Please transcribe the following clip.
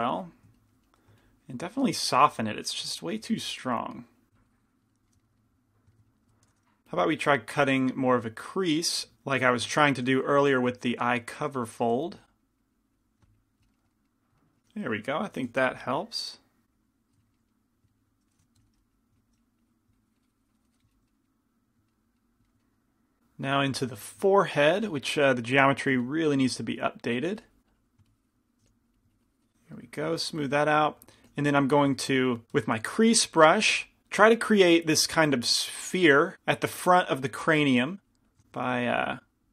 and definitely soften it. It's just way too strong. How about we try cutting more of a crease like I was trying to do earlier with the eye cover fold. There we go. I think that helps. Now into the forehead, which the geometry really needs to be updated. Here we go, smooth that out. And then I'm going to, with my crease brush, try to create this kind of sphere at the front of the cranium by